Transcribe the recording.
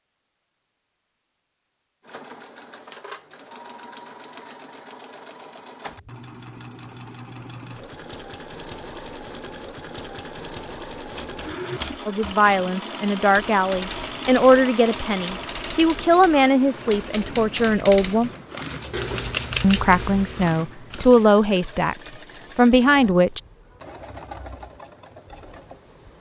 With violence in a dark alley in order to get a penny. He will kill a man in his sleep and torture an old woman. From crackling snow to a low haystack, from behind which